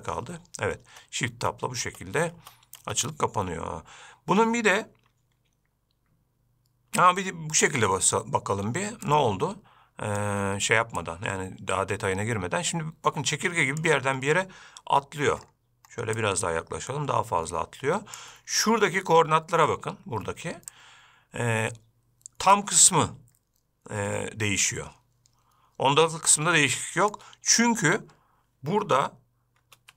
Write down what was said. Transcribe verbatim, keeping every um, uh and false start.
kaldı. Evet. Shift Tab'la bu şekilde açılıp kapanıyor. Bunun bir de ha bir de bu şekilde bakalım bir ne oldu? Ee, şey yapmadan yani daha detayına girmeden. Şimdi bakın çekirge gibi bir yerden bir yere atlıyor. Şöyle biraz daha yaklaşalım. Daha fazla atlıyor. Şuradaki koordinatlara bakın. Buradaki. Ee, tam kısmı e, değişiyor. Ondalıklı kısmında değişiklik yok. Çünkü burada